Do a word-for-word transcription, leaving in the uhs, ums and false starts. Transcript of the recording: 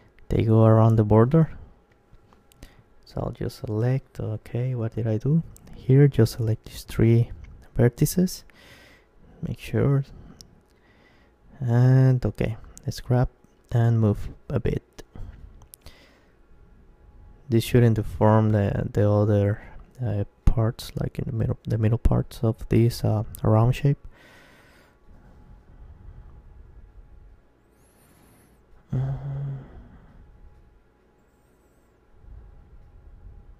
they go around the border. So I'll just select, okay, what did I do? Here, just select these three vertices, make sure, and okay, let's grab and move a bit. This shouldn't deform the, the other uh, parts, like in the middle, the middle parts of this uh, round shape. Uh,